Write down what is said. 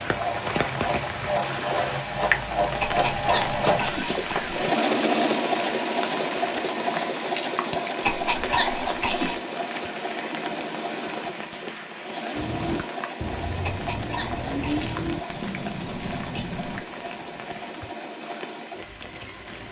(no speech)